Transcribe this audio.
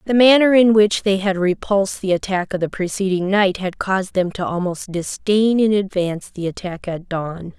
The manner in which they had repulsed the attack of the preceding night had caused them to almost disdain in advance the attack at dawn.